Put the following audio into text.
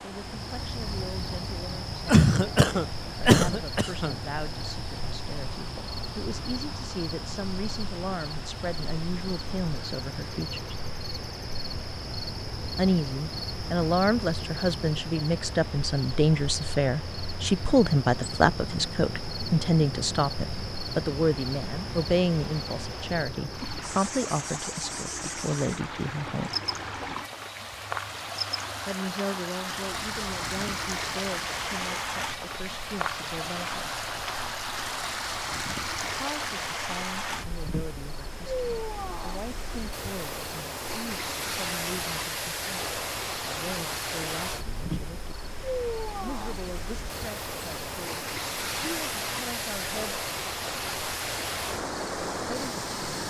For the complexion of the old gentlewoman was heavy, like that of a person vowed to secret austerity. It was easy to see that some recent alarm had spread an unusual paleness over her features. Uneasy, and alarmed lest her husband should be mixed up in some dangerous affair, she pulled him by the flap of his coat, intending to stop him, but the worthy man, obeying the impulse of charity, promptly offered to escort the poor lady to her home. Mademoiselle de Langeais even went down a few stairs that she might catch the first glimpse of their benefit. Caused with the silence and immobility of her customer, the wife came forward and seized with sudden movements of contempt, as well as curiosity when she looked at her. Miserable aristocrat, cried Paul, you want to cut off our heads?